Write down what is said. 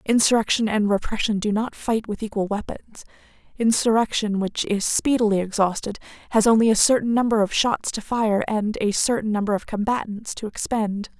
Insurrection and repression do not fight with equal weapons. Insurrection, which is speedily exhausted, has only a certain number of shots to fire and a certain number of combatants to expend.